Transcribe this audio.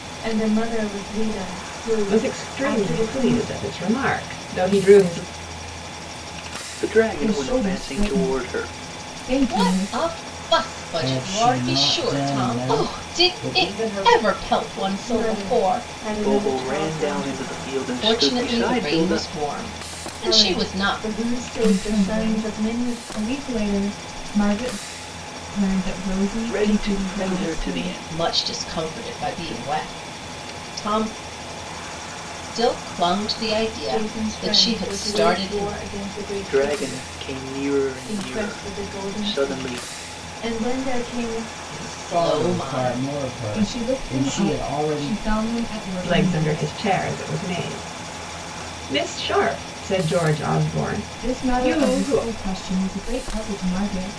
And their mother was Leda, who was extremely pleased at this remark, though he drew his... The dragon was advancing toward her. What a fuss budget you are, to be sure, Tom. Oh, did it ever pelt one so before? Bobo ran down into the field and Fortunately, the rain was warm, and she was not. The Blues saved the sons of many. A week later, Margaret learned that Rosie ready to defend her to the end. Much discomforted by being wet, Tom still clung to the idea that she had started war against the great dragon. Came nearer and nearer. Suddenly, and then there came slow mine. When she looked in she found him at work. Legs under his chair as it was made. Miss Sharp, said George Osborne. This matter of this whole question was a great puzzle to Margaret.